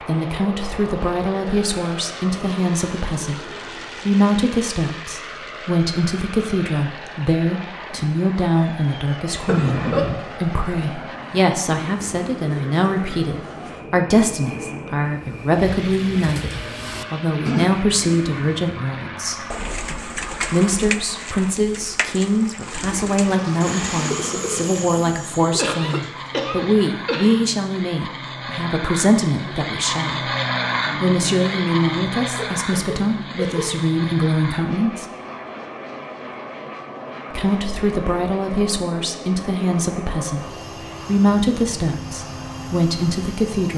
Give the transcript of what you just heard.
Then the Count threw the bridle of his horse into the hands of the peasant, remounted the steps, went into the cathedral, there to kneel down in the darkest corner and pray. Yes, I have said it and I now repeat it. Our destinies are irrevocably united, although we now pursue divergent roads. Ministers, princes, kings will pass away like mountain torrents, civil war like a forest flame. But we shall remain. I have a presentiment that we shall. Will Monsieur remain with us? Asked Mousqueton, with a serene and glowing countenance. Count threw the bridle of his horse into the hands of the peasant, remounted the steps, went into the cathedral.